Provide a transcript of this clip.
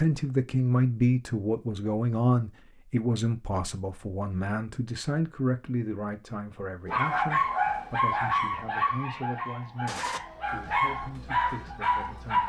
attentive the king might be to what was going on, it was impossible for one man to decide correctly the right time for every action, but that he should have the counsel of wise men who would help him to fix the proper time.